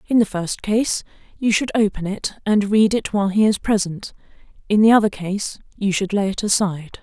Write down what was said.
In the first case, you should open it and read it while he is present. In the other case, you should lay it aside.